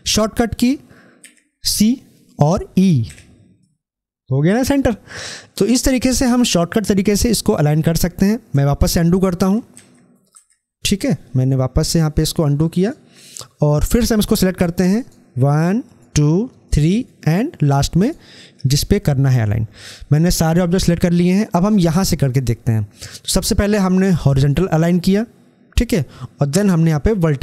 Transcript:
Shortcut की C और E हो गया ना सेंटर। तो इस तरीके से हम शॉर्टकट तरीके से इसको अलाइन कर सकते हैं। मैं वापस से अंडू करता हूँ, ठीक है, मैंने वापस से यहाँ पे इसको अंडू किया और फिर से हम इसको सिलेक्ट करते हैं 1 2 3 एंड लास्ट में जिस पे करना है अलाइन। मैंने सारे ऑब्जेक्ट सेलेक्ट कर लिए हैं। अब हम यहाँ से करके देखते हैं। तो सबसे पहले हमने हॉरिजॉन्टल अलाइन किया, ठीक है, और देन हमने यहाँ पे वर्टिकल